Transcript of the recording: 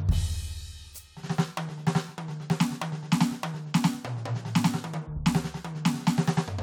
(no speech)